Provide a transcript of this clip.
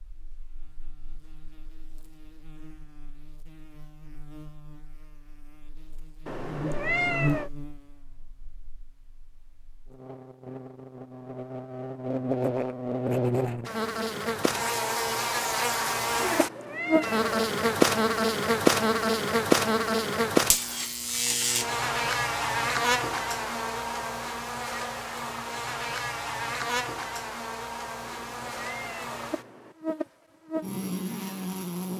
(no speech)